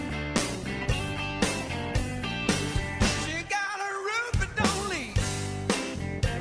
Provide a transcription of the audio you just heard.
(no speech)